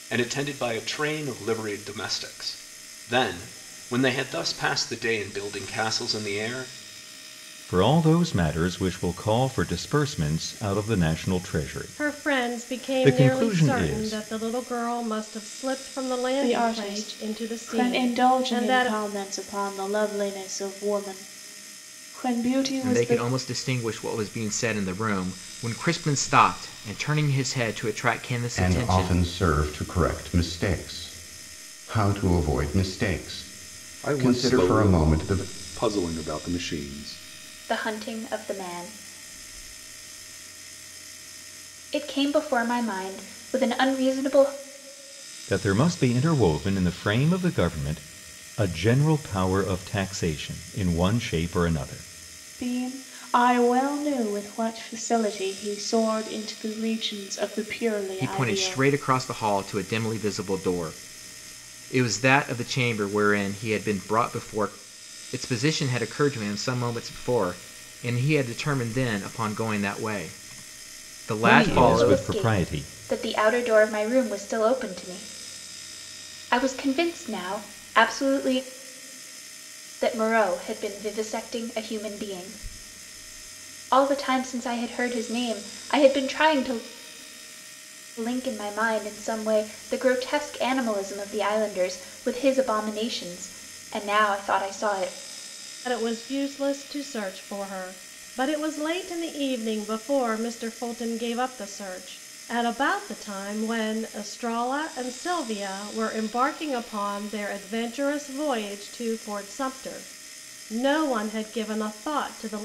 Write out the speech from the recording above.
and attended by a train of liveried domestics. Then, when they had thus passed the day in building castles in the air, for all those matters which will call for disbursements out of the national treasury. Her friends became nearly certain that the little girl must have slipped from the landing place into the sea, when indulging in comments upon the loveliness of woman, when beauty was... And they could almost distinguish what was being said in the room, when Crispin stopped, and turning his head to attract Candace's attention... And often serve to correct mistakes. How to avoid mistakes. I consider for a moment the... puzzling about the machines. The hunting of the man. It came before my mind with an unreasonable... that there must be interwoven in the frame of the government a general power of taxation in one shape or another. Being, I well knew with what facility he soared into the regions of the purely He pointed ideal. Straight across the hall to a dimly visible door. It was that of the chamber wherein he had been brought before. Its position had occurred to him some moments before, and he had determined then upon going that way. The lad followed with propriety that the outer door of my room was still open to me. I was convinced now, absolutely, that Moreau had been vivisecting a human being. All the time since I had heard his name, I had been trying to link in my mind in some way the grotesque animalism of the islanders with his abominations, and now I thought I saw it. But it was useless to search for her. But it was late in the evening before Mr. Fulton gave up the search, at about the time when Estralla and Sylvia were embarking upon their adventurous voyage to Fort Sumter. No one had given a thought to the